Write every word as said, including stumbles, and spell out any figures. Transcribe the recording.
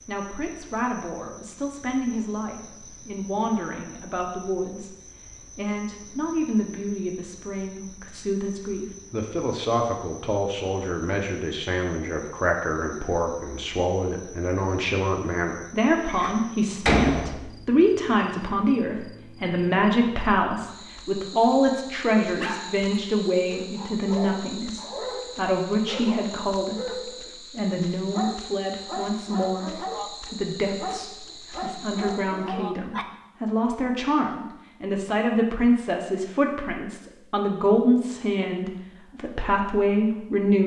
Now Prince Ratibor was still spending his life in wandering about the woods, and not even the beauty of the spring could soothe his grief. The philosophical tall soldier measured a sandwich of cracker and pork and swallowed it in a nonchalant manner. Thereupon he stamped three times upon the earth, and the magic palace, with all its treasures, vanished away into the nothingness out of which he had called it, and the gnome fled once more to the depths of his underground kingdom, had lost their charm, and the sight of the princess's footprints on the golden sand of the pathway renewed